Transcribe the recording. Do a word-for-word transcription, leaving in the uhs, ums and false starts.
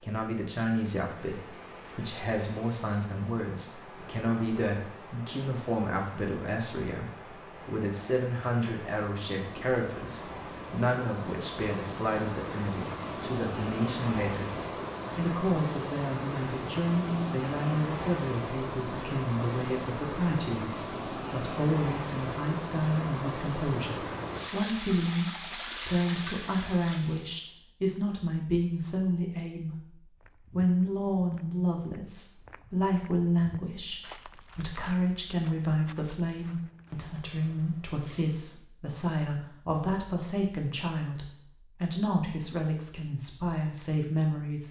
cannot be the Chinese alphabet, which has more signs than words. It cannot be the cuneiform alphabet of Assyria, with its seven hundred arrow-shaped characters, none of which bear the slightest affinity to the Phoenician letters. In the course of their nomadic journey, they landed several people who came in the way of the proprieties, but always in high style and with composure. One feeling turned to utter anguish is not my being's only aim. When lorn and loveless, life will languish, but courage can revive the flame. Uttering 'twas his, the sire of that forsaken child, and not his relics can inspire save memories.